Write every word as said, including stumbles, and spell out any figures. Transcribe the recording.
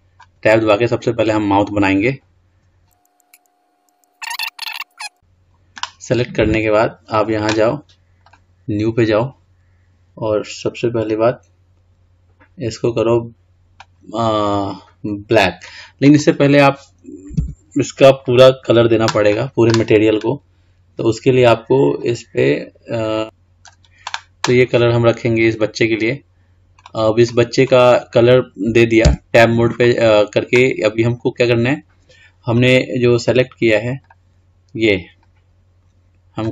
Tab दबा के सबसे पहले हम माउथ बनाएंगे। सेलेक्ट करने के बाद आप यहाँ जाओ, न्यू पे जाओ और सबसे पहली बात इसको करो ब्लैक। लेकिन इससे पहले आप इसका पूरा कलर देना पड़ेगा पूरे मटेरियल को, तो उसके लिए आपको इस पे आ, तो ये कलर हम रखेंगे इस बच्चे के लिए। अब इस बच्चे का कलर दे दिया टैब मोड पे आ, करके। अभी हमको क्या करना है, हमने जो सेलेक्ट किया है ये